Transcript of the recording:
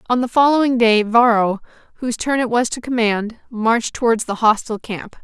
On the following day, Varro, whose turn it was to command, marched towards the hostile camp.